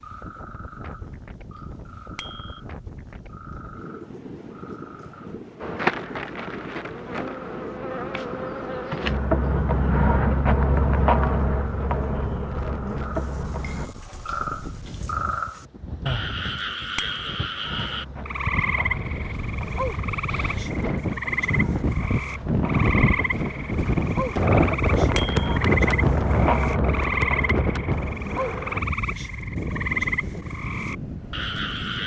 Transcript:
(no speech)